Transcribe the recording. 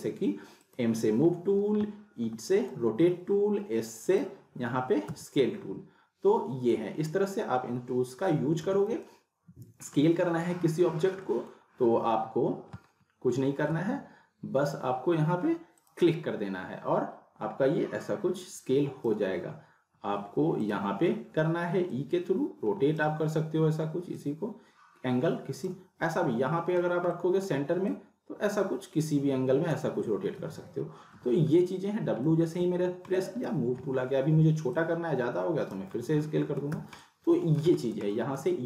कि M से move tool, E से रोटेट टूल, S से यहाँ पे स्केल टूल। तो ये है, इस तरह से आप इन टूल्स का यूज करोगे। स्केल करना है किसी ऑब्जेक्ट को तो आपको कुछ नहीं करना है, बस आपको यहाँ पे क्लिक कर देना है और आपका ये ऐसा कुछ स्केल हो जाएगा। आपको यहाँ पे करना है E के थ्रू, रोटेट आप कर सकते हो ऐसा कुछ, इसी को एंगल किसी ऐसा भी यहाँ पे अगर आप रखोगे सेंटर में तो ऐसा कुछ किसी भी एंगल में ऐसा कुछ रोटेट कर सकते हो। तो ये चीजें हैं। W जैसे ही मैंने प्रेस किया मूव टूल आ गया। अभी मुझे छोटा करना है, ज्यादा हो गया तो मैं फिर से स्केल कर दूंगा। तो ये चीज है, यहाँ से